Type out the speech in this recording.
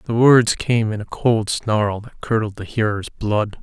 The words came in a cold snarl that curdled the hearer's blood.